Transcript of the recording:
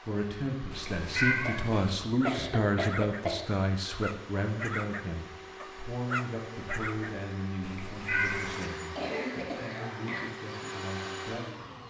For a tempest that seemed to toss loose stars about the sky swept round about him, pouring up the pillared avenue in front of the Rossetti, a tall, lucid decorated garden